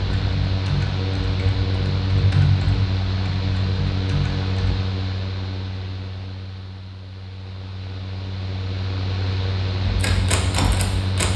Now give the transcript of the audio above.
(no speech)